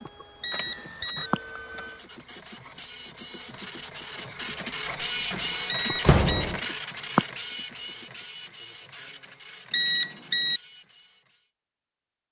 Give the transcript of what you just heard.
(no speech)